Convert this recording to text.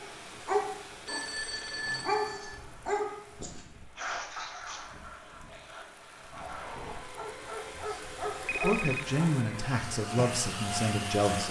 Both have genuine attacks of lovesickness and of jealousy.